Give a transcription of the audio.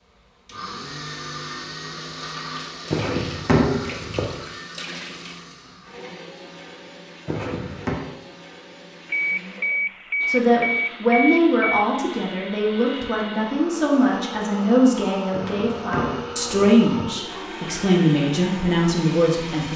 So that when they were all together, they looked like nothing so much as a nosegay of gay flowers. Strange, exclaimed the Major, pronouncing the words with emphasis.